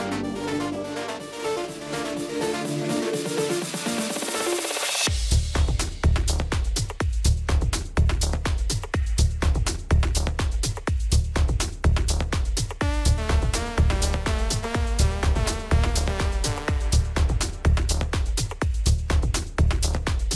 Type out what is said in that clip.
(no speech)